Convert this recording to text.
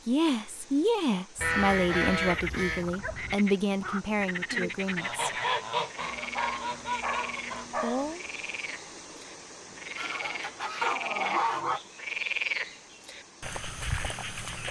Yes, yes, my lady interrupted eagerly, and began comparing the two agreements. Oh.